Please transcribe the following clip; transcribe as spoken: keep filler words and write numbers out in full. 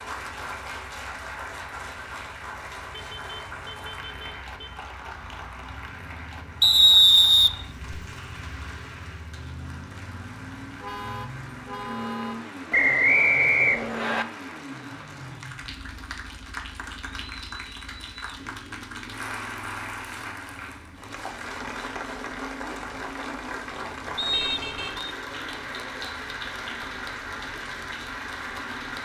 (no speech)